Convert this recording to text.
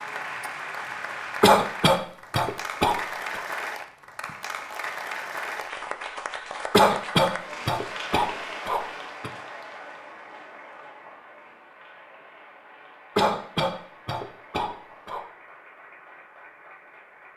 (no speech)